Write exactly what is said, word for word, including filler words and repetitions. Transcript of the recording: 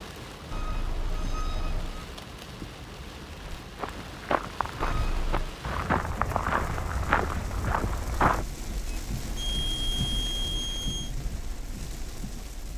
(no speech)